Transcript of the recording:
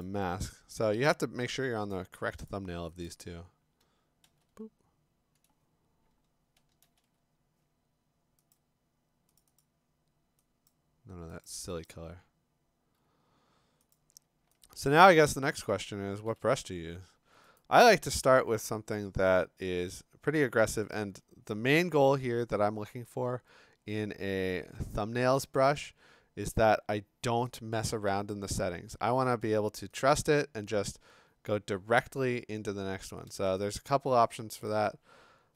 mask. So you have to make sure you're on the correct thumbnail of these two. Boop. None of that silly color. So now I guess the next question is, what brush to use? I like to start with something that is pretty aggressive, and the main goal here that I'm looking for in a thumbnails brush is that I don't mess around in the settings. I want to be able to trust it and just go directly into the next one. So there's a couple options for that.